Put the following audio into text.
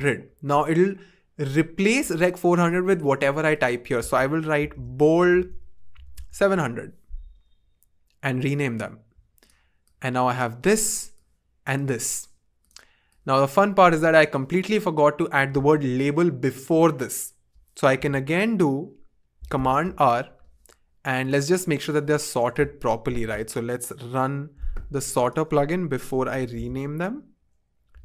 grid. Now it'll replace Rec 400 with whatever I type here. So I will write bold 700 and rename them. And now I have this and this. Now the fun part is that I completely forgot to add the word label before this. So I can again do Command R and let's just make sure that they're sorted properly, right? So let's run the sorter plugin before I rename them.